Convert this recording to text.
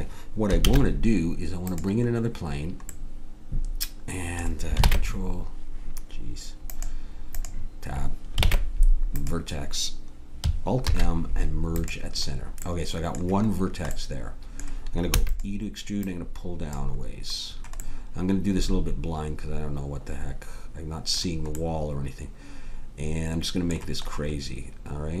What I want to do is I want to bring in another plane and control, tab, vertex, Alt M, and merge at center. Okay, so I got one vertex there. I'm going to go E to extrude. I'm going to pull down a ways. I'm going to do this a little bit blind because I don't know what the heck. I'm not seeing the wall or anything. And I'm just going to make this crazy. All right.